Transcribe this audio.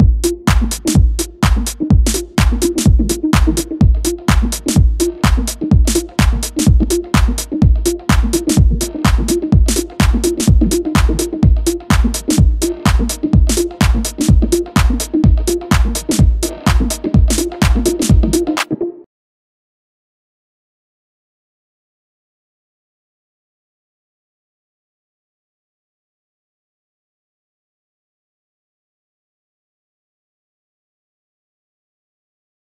(no speech)